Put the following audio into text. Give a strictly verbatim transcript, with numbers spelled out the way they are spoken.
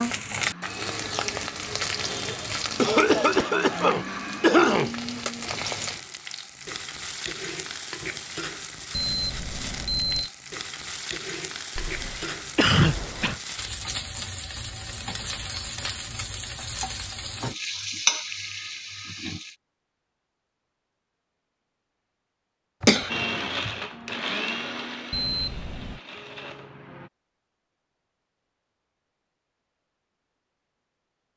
(no speech)